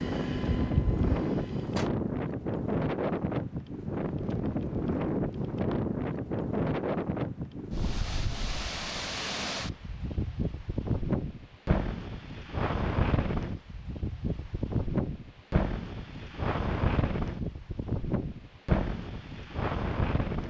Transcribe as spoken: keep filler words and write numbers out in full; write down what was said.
(no speech)